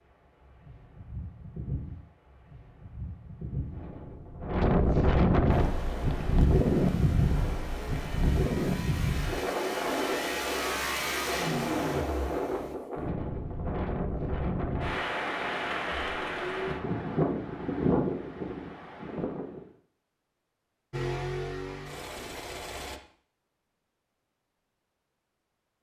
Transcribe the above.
(no speech)